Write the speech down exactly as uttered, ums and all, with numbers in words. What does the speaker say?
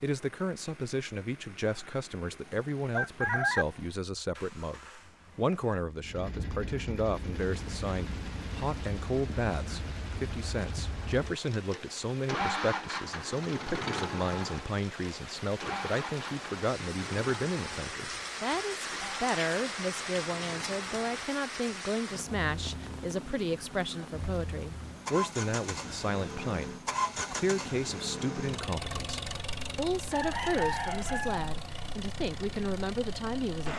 It is the current supposition of each of Jeff's customers that everyone else but himself uses a separate mug. One corner of the shop is partitioned off and bears the sign, Hot and Cold Baths, fifty cents. Jefferson had looked at so many prospectuses and so many pictures of mines and pine trees and smelters that I think he'd forgotten that he'd never been in the country. That is better, Miss Dearborn answered, though I cannot think going to smash is a pretty expression for poetry. Worse than that was the Silent Pine, a clear case of stupid incompetence. Full set of furs for Missus Ladd, and to think we can remember the time he was a